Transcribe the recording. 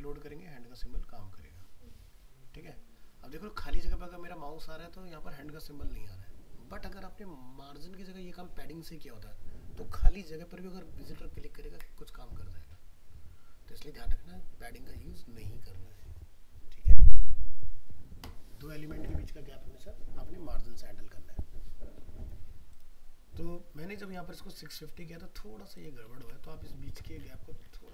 Load करेंगे hand का symbol काम करेगा, ठीक है। अब देखो खाली जगह पर अगर मेरा माउस आ रहा है तो यहाँ पर हैंड का सिंबल नहीं आ रहा है, बट अगर आपने मार्जिन की जगह ये काम पैडिंग से किया होता है तो खाली जगह पर भी अगर विजिटर क्लिक करेगा कुछ काम कर जाएगा। तो इसलिए ध्यान रखना पैडिंग का यूज़ नहीं करना है, ठीक है। 2 एलिमेंट के बीच का गैप हमेशा आपने मार्जिन से हैंडल करना है। तो मैंने जब यहाँ पर इसको 650 किया था थोड़ा सा ये गड़बड़ हुआ है, तो आप इस बीच के गैप को थोड़ा